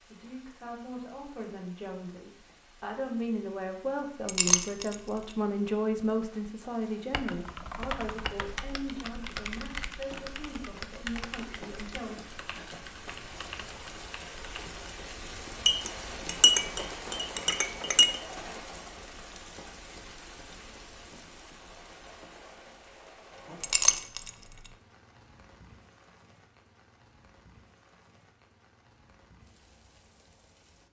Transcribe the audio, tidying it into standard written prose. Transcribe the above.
Do you have more to offer than Jonesy? I don't mean in the way of wealth only, but of what one enjoys most in society generally. I'll go before any judge or magistrate or police officer in the country and show it.